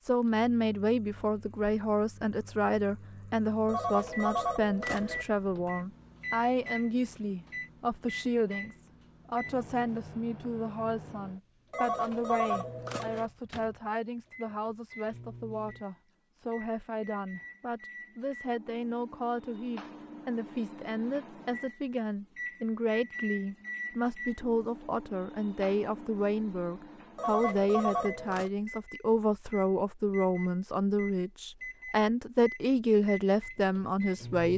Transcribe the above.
So men made way before the grey horse and its rider, and the horse was much spent and travel-worn. "I am Gisli, of the Scyldings. Ottar sendeth me to the Hallsson, but on the way I was to tell tidings to the houses west of the water. So have I done." But this had they no call to heed, and the feast ended as it began, in great glee. It must be told of Ottar and they of the Wainburg, how they had the tidings of the overthrow of the Romans on the ridge, and that Egil had left them on his way